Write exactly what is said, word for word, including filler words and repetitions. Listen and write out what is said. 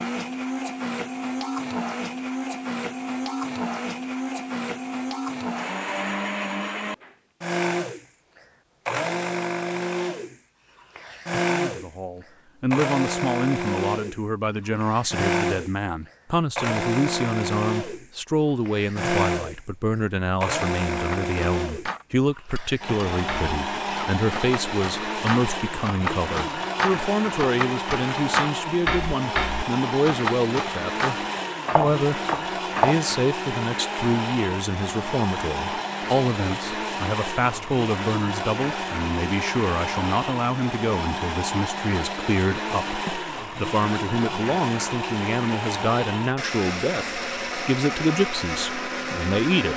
and live on the small income allotted to her by the generosity of the dead man. Coniston, with Lucy on his arm, strolled away in the twilight, but Bernard and Alice remained under the elm. She looked particularly pretty, and her face was a most becoming color. The reformatory he was put into seems to be a good one, and the boys are well looked after. However, he is safe for the next three years in his reformatory. All events, I have a fast hold of Bernard's double, and you may be sure I shall not allow him to go until this mystery is cleared up. The farmer to whom it belongs, thinking the animal has died a natural death, gives it to the gypsies, and they eat it.